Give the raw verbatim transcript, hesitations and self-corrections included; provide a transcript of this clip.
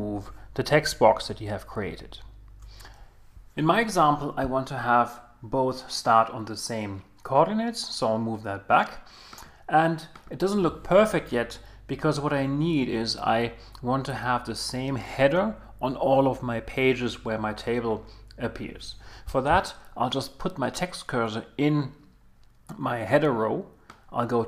remove the text box that you have created. In my example, I want to have both start on the same coordinates, so I'll move that back. And it doesn't look perfect yet because what I need is I want to have the same header on all of my pages where my table appears. For that, I'll just put my text cursor in my header row. I'll go